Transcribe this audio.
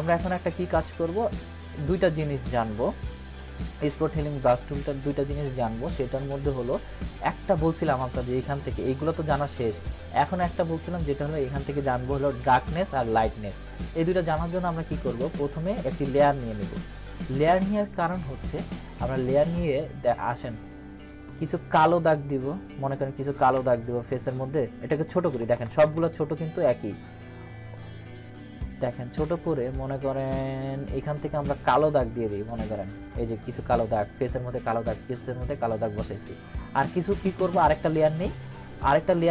আমরা এখন একটা কি কাজ করব, দুইটা জিনিস জানবো। স্পট হিলিং ব্রাশ টুলটার দুইটা জিনিস জানবো। সেটার মধ্যে হলো একটা বলছিলাম আপনাদের এখান থেকে, এইগুলো তো জানা শেষ। এখন একটা বলছিলাম যেটা হলো এখান থেকে জানবো হলো ডার্কনেস আর লাইটনেস। এই দুইটা জানার জন্য আমরা কি করব, প্রথমে একটি লেয়ার নিয়ে নেব। লেয়ার নেওয়ার কারণ হচ্ছে আমরা লেয়ার নিয়ে আসেন কিছু কালো দাগ দিব, মনে করেন কিছু কালো দাগ দিব ফেসের মধ্যে। এটাকে ছোট করি, দেখেন সবগুলো ছোট কিন্তু একই, দেখেন ছোট করে মনে করেন এখান থেকে আমরা কালো দাগ দিয়ে দিই। মনে করেন এই যে কিছু কালো দাগ ফেসের মধ্যে, কালো দাগ ফেসের মধ্যে কালো দাগ বসাইছি। আর কিছু কি করব, আরেকটা লেয়ার নেই, আরেকটা